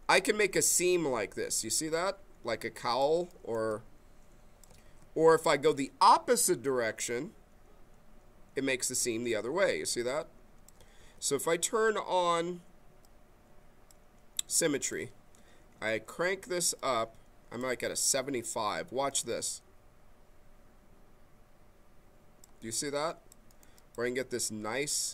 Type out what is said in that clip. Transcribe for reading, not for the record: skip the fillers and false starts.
I can make a seam like this. You see that? Like a cowl, or if I go the opposite direction, it makes the seam the other way. You see that? So if I turn on symmetry, I crank this up, I'm like at a 75. Watch this. Do you see that? Where I can get this nice